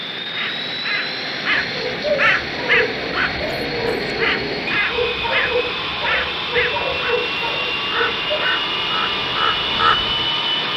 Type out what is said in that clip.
(no speech)